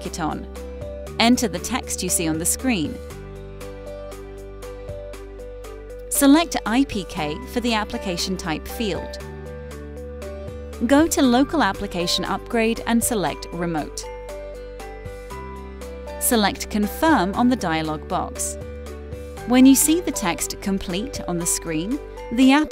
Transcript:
it on. Enter the text you see on the screen. Select IPK for the application type field. Go to Local Application Upgrade and select Remote. Select Confirm on the dialog box. When you see the text Complete on the screen, the app